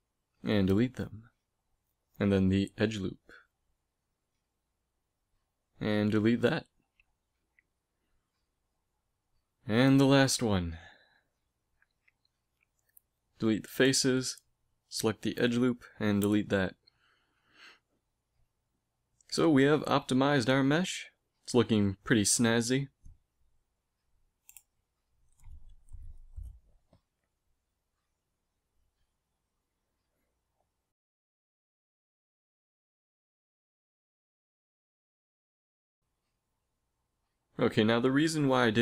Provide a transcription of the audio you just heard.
and delete them, and then the edge loop, and delete that, and the last one. Delete the faces, select the edge loop, and delete that. So we have optimized our mesh. It's looking pretty snazzy. Okay, now the reason why I did